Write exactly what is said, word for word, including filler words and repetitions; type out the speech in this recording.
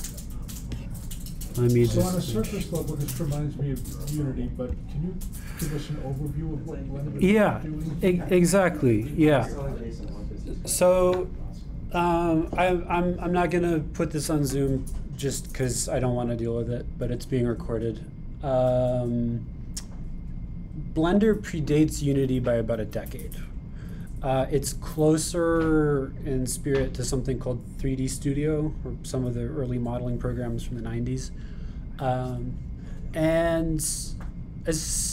Let me so just on a surface level, this reminds me of Unity, but can you give us an overview of what Blender yeah, is doing? Yeah, e exactly. Yeah. So um, I, I'm I'm not gonna put this on Zoom just because I don't want to deal with it, but it's being recorded. Um, Blender predates Unity by about a decade. Uh, it's closer in spirit to something called three D Studio, or some of the early modeling programs from the nineties. Um, and as